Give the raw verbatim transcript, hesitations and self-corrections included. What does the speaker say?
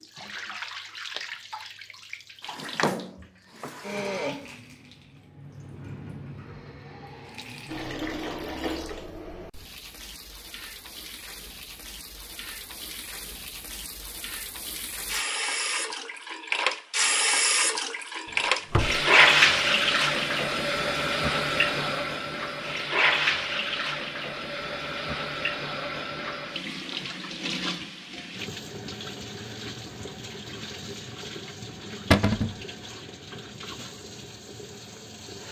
(no speech)